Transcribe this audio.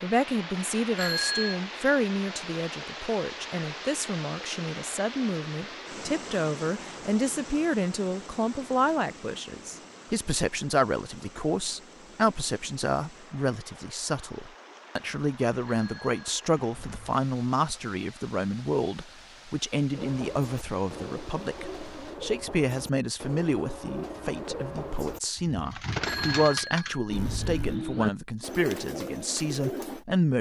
Rebecca had been seated on a stool very near to the edge of the porch, and at this remark she made a sudden movement, tipped over, and disappeared into a clump of lilac bushes. His perceptions are relatively coarse. Our perceptions are relatively subtle. Naturally gather round the great struggle for the final mastery of the Roman world, which ended in the overthrow of the Republic. Shakespeare has made us familiar with the fate of the poet Cinna, who was actually mistaken for one of the conspirators against Caesar and murdered